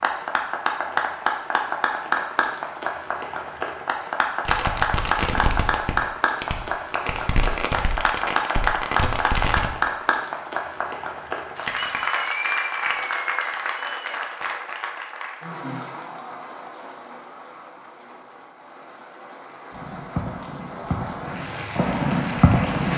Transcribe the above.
(no speech)